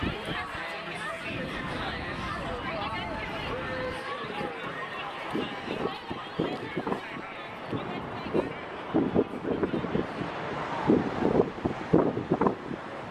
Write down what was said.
(no speech)